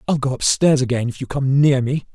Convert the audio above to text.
I'll go upstairs again if you come near me.